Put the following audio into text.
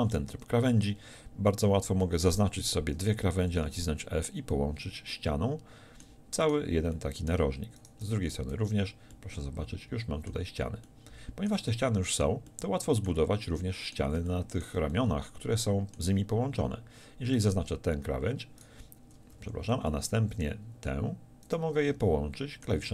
Mam ten tryb krawędzi. Bardzo łatwo mogę zaznaczyć sobie 2 krawędzie, nacisnąć F i połączyć ścianą cały jeden taki narożnik. Z drugiej strony również, proszę zobaczyć, już mam tutaj ściany. Ponieważ te ściany już są, to łatwo zbudować również ściany na tych ramionach, które są z nimi połączone. Jeżeli zaznaczę tę krawędź, a następnie tę, to mogę je połączyć klawiszem